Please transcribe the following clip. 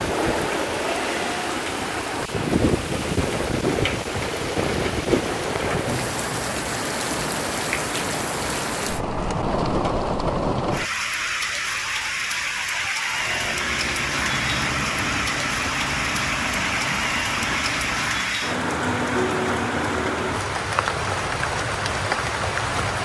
(no speech)